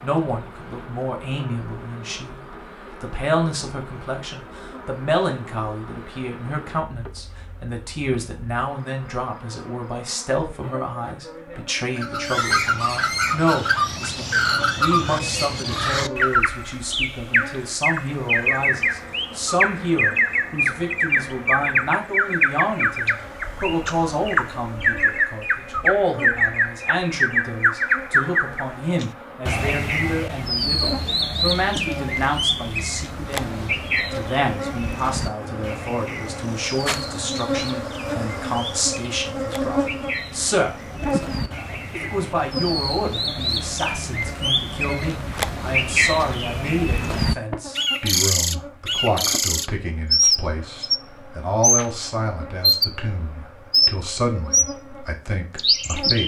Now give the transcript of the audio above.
No one could look more amiable than she. The paleness of her complexion, the melancholy that appeared in her countenance, and the tears that now and then dropped, as it were by stealth from her eyes, betrayed the trouble of her mind. No, we must suffer the terrible ills which you speak of until some hero arises, some hero whose victories will bind not only the army to him, but will cause all the common people of Carthage, all her allies and tributaries, to look upon him as their leader and deliverer. For a man to be denounced by his secret enemy, to them to be hostile to their authority, is to ensure his destruction and the confiscation of his property. Sir, if it was by your order these assassins came to kill me, I am sorry I made an offense. The room, the clock still ticking in its place, and all else silent as the tomb, till suddenly, I think, a face